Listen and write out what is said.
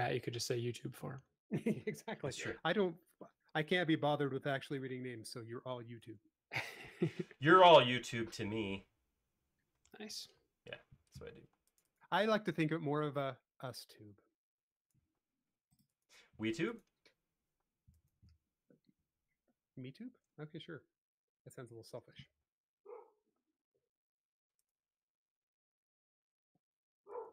You could just say YouTube for. Exactly. I can't be bothered with actually reading names, so you're all YouTube. You're all YouTube to me. Nice. Yeah, that's what I do. I like to think of it more of a us-tube. WeTube? MeTube? Okay, sure. That sounds a little selfish.